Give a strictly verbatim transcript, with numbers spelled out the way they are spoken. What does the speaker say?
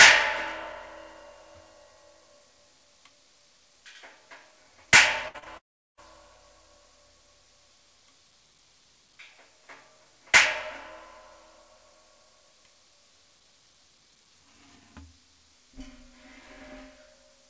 (no speech)